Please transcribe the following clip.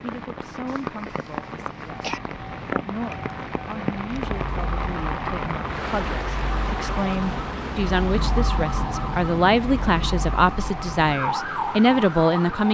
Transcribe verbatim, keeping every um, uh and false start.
He looked so uncomfortable at this play. Nora, on her usually clever duty of taking up puzzles, exclaimed, "Issues on which this rests are the lively clashes of opposite desires, inevitable in the coming